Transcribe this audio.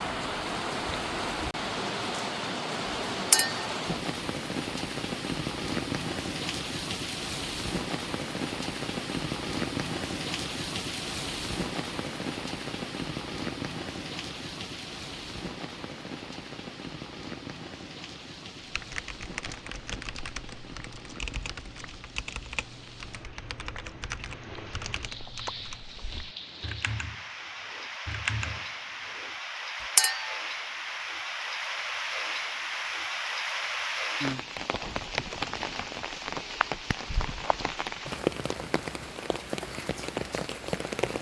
(no speech)